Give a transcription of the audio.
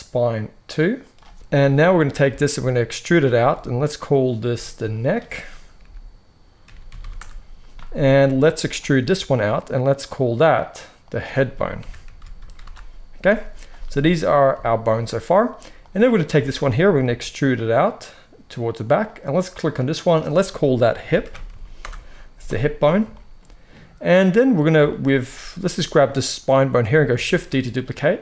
spine 2. And now we're going to take this and we're going to extrude it out, and let's call this the neck. And let's extrude this one out and let's call that the head bone. Okay, so these are our bones so far. And then we're going to take this one here, we're going to extrude it out towards the back, and let's click on this one and let's call that hip. It's the hip bone. And then we're going to, let's just grab this spine bone here and go Shift D to duplicate.